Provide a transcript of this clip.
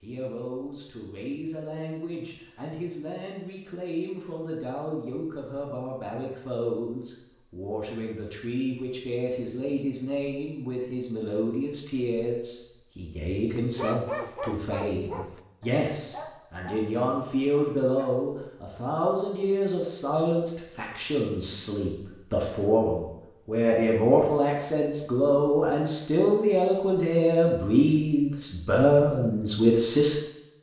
He arose to raise a language, and his land reclaim from the dull yoke of her barbaric foes, watering the tree which bears his lady's name with his melodious tears. He gave himself to fame. Yes, and in yon field below 1,000 years of silenced factions sleep. The Forum, where the immortal accents glow, and still the eloquent air breathes, burns with